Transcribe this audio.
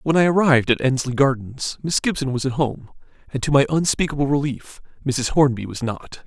When I arrived at Ensley Gardens, Miss Gibson was at home, and to my unspeakable relief, Mrs. Hornby was not.